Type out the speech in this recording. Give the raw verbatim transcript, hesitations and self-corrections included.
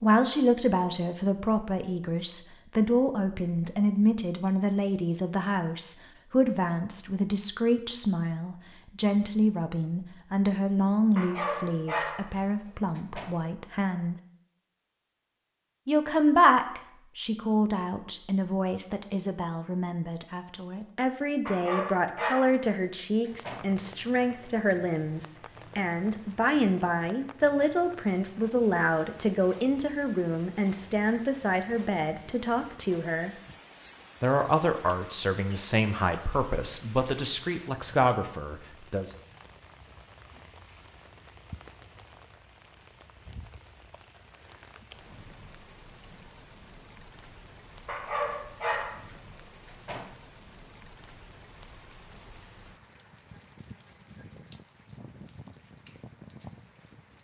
While she looked about her for the proper egress, the door opened and admitted one of the ladies of the house, who advanced with a discreet smile, gently rubbing, under her long loose sleeves, a pair of plump white hands. "You'll come back," she called out in a voice that Isabel remembered afterward. Every day brought color to her cheeks and strength to her limbs, and by and by the little prince was allowed to go into her room and stand beside her bed to talk to her. There are other arts serving the same high purpose, but the discreet lexicographer does